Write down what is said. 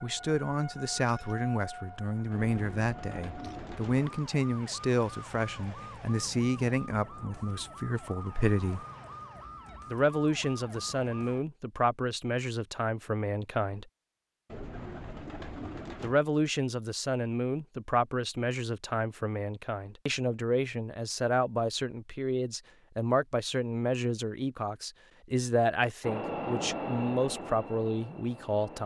We stood on to the southward and westward during the remainder of that day, the wind continuing still to freshen and the sea getting up with most fearful rapidity. The revolutions of the sun and moon, the properest measures of time for mankind. The revolutions of the sun and moon, the properest measures of time for mankind. Of duration, as set out by certain periods and marked by certain measures or epochs, is that, I think, which most properly we call time.